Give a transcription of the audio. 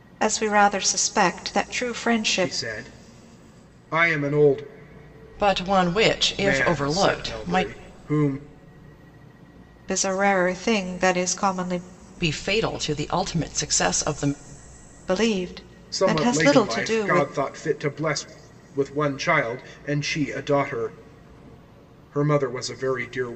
"As we rather suspect that true friendship," he said. "I am an old but one which, if overlooked, might whom is a rarer thing that is commonly be fatal to the ultimate success of the believed, and has little to do with God thought fit to bless with one child, and she a daughter. Her mother was a very dear